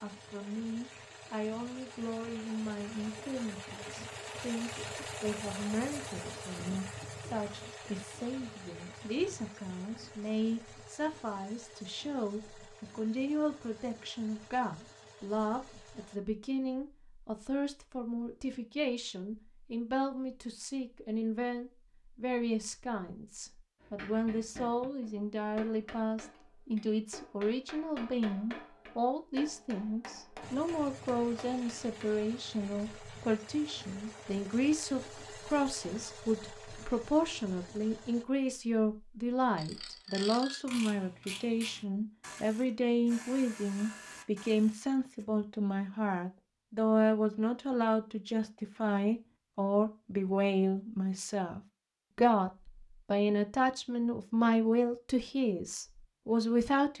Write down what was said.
As for me, I only glory in my infirmities, since they have merited for me such a Saviour. These accounts may suffice to show the continual protection of God, love at the beginning, a thirst for mortification, impelled me to seek and invent various kinds. But when the soul is entirely passed into its original being, all these things no more cause any separation or partition. The increase of crosses would proportionately increase your delight. The loss of my reputation, every day increasing, became sensible to my heart, though I was not allowed to justify or bewail myself. God, by an attachment of my will to His, was without